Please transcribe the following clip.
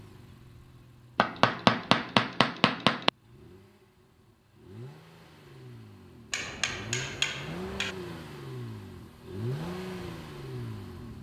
(no speech)